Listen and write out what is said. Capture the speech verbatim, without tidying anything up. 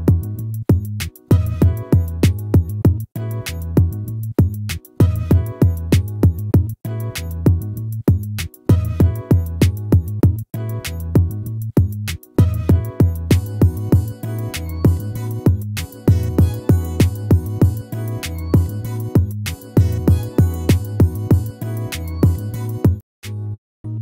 (no speech)